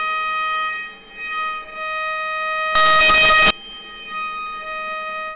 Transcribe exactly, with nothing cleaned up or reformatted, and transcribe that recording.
(no speech)